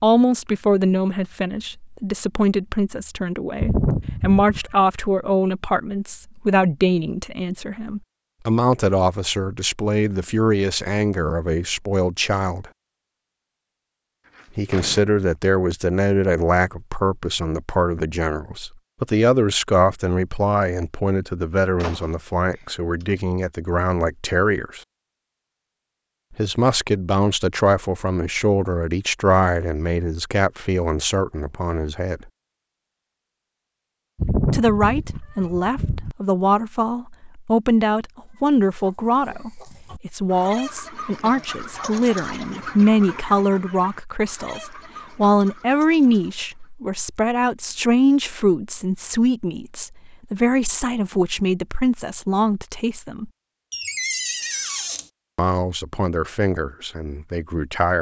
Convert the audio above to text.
Almost before the gnome had finished, the disappointed princess turned away and marched off to her own apartments without deigning to answer him. A mounted officer displayed the furious anger of a spoiled child. He considered that there was denoted a lack of purpose on the part of the generals. But the others scoffed in reply and pointed to the veterans on the flanks who were digging at the ground like terriers. His musket bounced a trifle from his shoulder at each stride and made his cap feel uncertain upon his head. To the right and left of the waterfall opened out a wonderful grotto, its walls and arches glittering with many-colored rock crystals, while in every niche were spread out strange fruits and sweetmeats, the very sight of which made the princess long to taste them. Miles upon their fingers, and they grew tired.